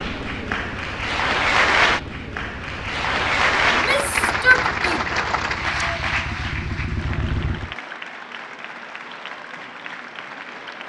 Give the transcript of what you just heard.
(no speech)